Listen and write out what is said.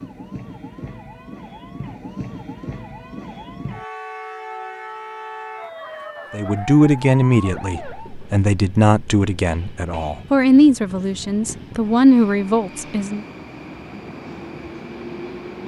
They would do it again immediately, and they did not do it again at all. For in these revolutions, the one who revolts is